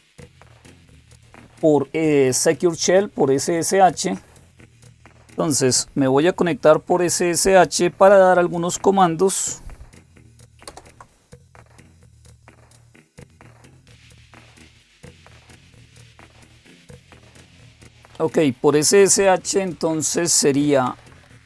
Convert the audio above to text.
por Secure Shell, por SSH. Entonces me voy a conectar por SSH para dar algunos comandos. Ok, por SSH entonces sería